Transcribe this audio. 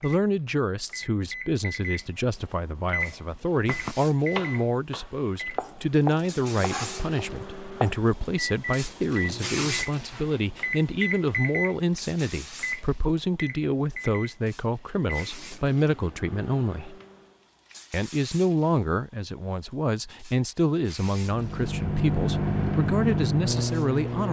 The learned jurists, whose business it is to justify the violence of authority, are more and more disposed to deny the right of punishment, and to replace it by theories of irresponsibility and even of moral insanity, proposing to deal with those they call criminals by medical treatment only. And is no longer, as it once was, and still is among non-Christian peoples, regarded as necessarily honorable.